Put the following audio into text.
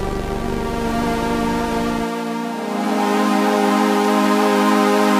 (no speech)